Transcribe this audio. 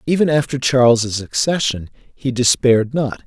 Even after Charles's accession, he despaired not,